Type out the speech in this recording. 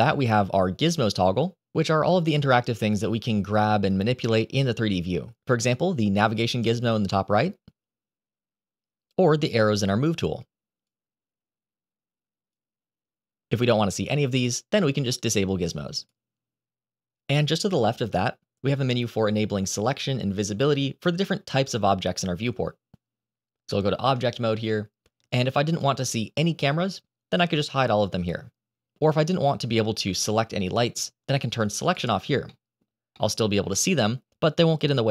that, we have our gizmos toggle, which are all of the interactive things that we can grab and manipulate in the 3D view. For example, the navigation gizmo in the top right, or the arrows in our move tool. If we don't want to see any of these, then we can just disable gizmos. And just to the left of that, we have a menu for enabling selection and visibility for the different types of objects in our viewport. So I'll go to object mode here, and if I didn't want to see any cameras, then I could just hide all of them here. Or if I didn't want to be able to select any lights, then I can turn selection off here. I'll still be able to see them, but they won't get in the way